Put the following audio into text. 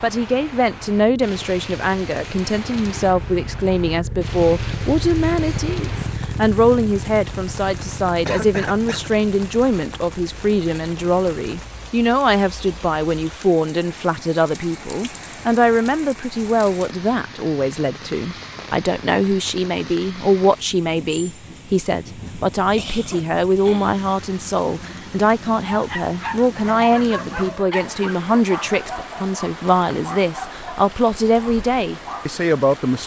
But he gave vent to no demonstration of anger, contenting himself with exclaiming as before, "What a man it is!" and rolling his head from side to side as if in unrestrained enjoyment of his freedom and drollery. "You know I have stood by when you fawned and flattered other people, and I remember pretty well what that always led to." "I don't know who she may be, or what she may be," he said, "but I pity her with all my heart and soul, and I can't help her, nor can I any of the people against whom 100 tricks, but one so vile as this, are plotted every day." "They say about the